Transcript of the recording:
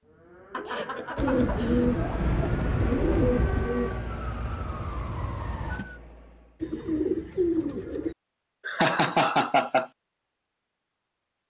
(no speech)